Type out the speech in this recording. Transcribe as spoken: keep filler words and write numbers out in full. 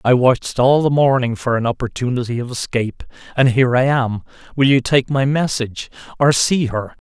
I watched all the morning for an opportunity of escape, and here I am. Will you take my message, or see her,